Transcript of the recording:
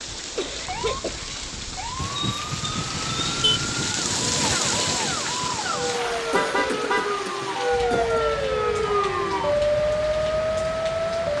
(no speech)